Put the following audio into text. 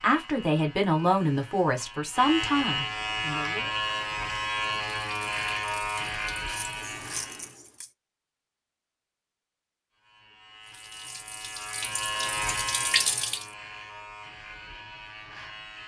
After they had been alone in the forest for some time,